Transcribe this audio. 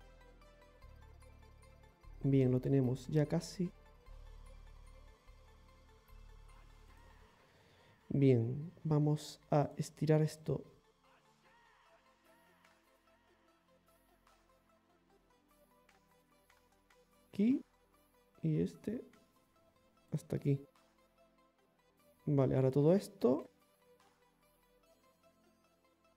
Bien, lo tenemos ya casi. Bien, vamos a estirar esto. Aquí. Y este hasta aquí. Vale, ahora todo esto